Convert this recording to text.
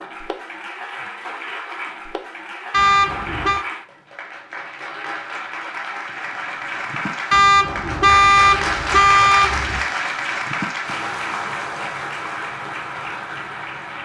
(no speech)